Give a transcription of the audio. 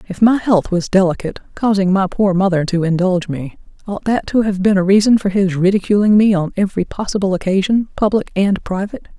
If my health was delicate, causing my poor mother to indulge me, ought that to have been a reason for his ridiculing me on every possible occasion, public and private?